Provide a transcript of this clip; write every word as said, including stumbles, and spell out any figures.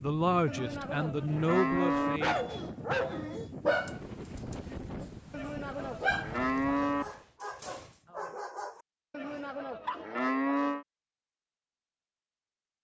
the largest and the nobler faith.